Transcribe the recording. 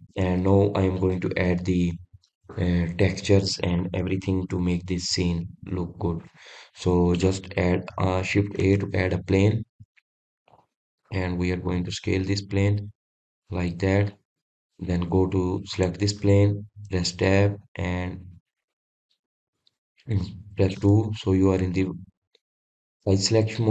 And now I am going to add the textures and everything to make this scene look good. So just add Shift A to add a plane, and we are going to scale this plane like that. Then go to select this plane, press tab and press 2. So you are in the size selection